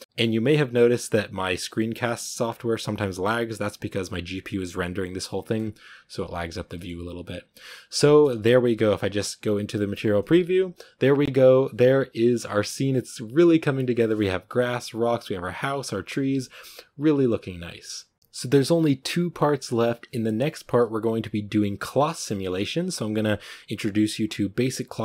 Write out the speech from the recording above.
And you may have noticed that my screencast software sometimes lags. That's because my GPU is rendering this whole thing, so it lags up the view a little bit. So there we go. If I just go into the material preview, there we go. There is our scene. It's really coming together. We have grass, rocks, we have our house, our trees, really looking nice. So there's only 2 parts left. In the next part, we're going to be doing cloth simulation. So I'm going to introduce you to basic cloth